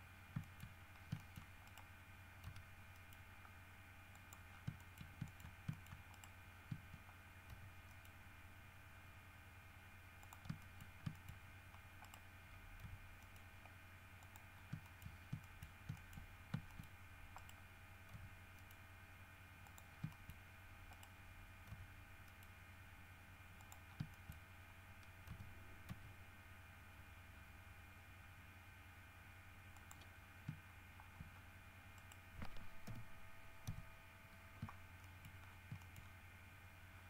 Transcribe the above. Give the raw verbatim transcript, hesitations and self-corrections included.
(no speech)